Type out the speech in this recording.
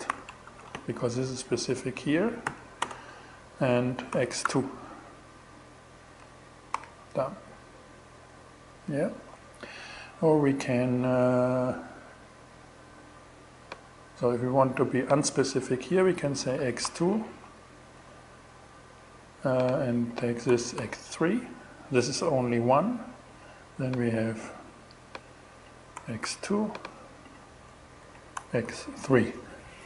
because this is specific here, and x2 down. Yeah, or we can so if we want to be unspecific here, we can say x2 and take this x3. This is only 1. Then we have x2, x3.